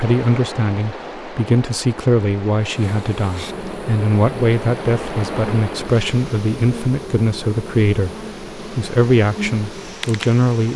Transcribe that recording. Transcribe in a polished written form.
Ready understanding, begin to see clearly why she had to die, and in what way that death was but an expression of the infinite goodness of the Creator, whose every action, though generally